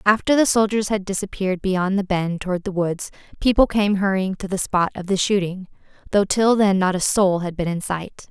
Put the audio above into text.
After the soldiers had disappeared beyond the bend toward the woods, people came hurrying to the spot of the shooting, though till then not a soul had been in sight.